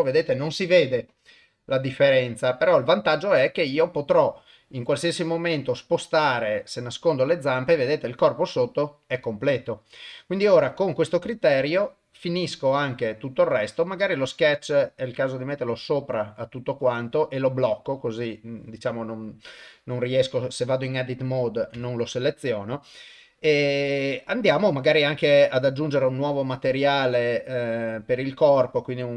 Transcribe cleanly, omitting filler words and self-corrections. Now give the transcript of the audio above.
vedete non si vede la differenza, però il vantaggio è che io potrò in qualsiasi momento spostare, se nascondo le zampe, vedete il corpo sotto è completo. Quindi ora con questo criterio finisco anche tutto il resto, magari lo sketch è il caso di metterlo sopra a tutto quanto e lo blocco, così diciamo non riesco, se vado in edit mode non lo seleziono. E andiamo magari anche ad aggiungere un nuovo materiale per il corpo, quindi un